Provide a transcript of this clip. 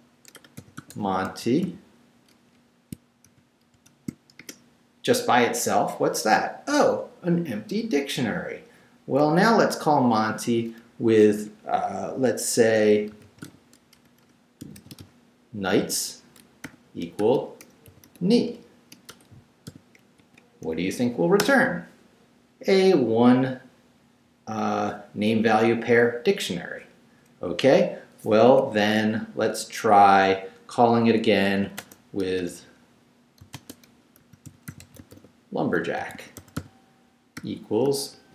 Monty. Just by itself, what's that? Oh, an empty dictionary. Well, now let's call Monty with, let's say, nights equal knee. What do you think we'll return? A one name value pair dictionary. Okay, well then let's try calling it again with lumberjack equals